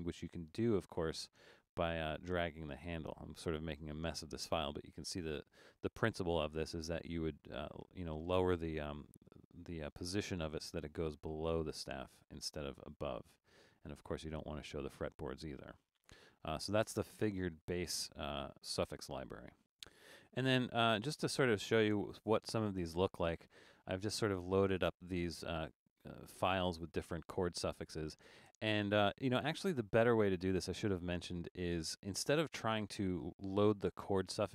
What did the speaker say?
which you can do, of course, by dragging the handle. I'm sort of making a mess of this file, but you can see the principle of this is that you would lower the position of it so that it goes below the staff instead of above. And of course, you don't want to show the fretboards either. So that's the figured bass suffix library. And then just to sort of show you what some of these look like, I've just sort of loaded up these files with different chord suffixes. And actually the better way to do this, I should have mentioned, is instead of trying to load the chord suffix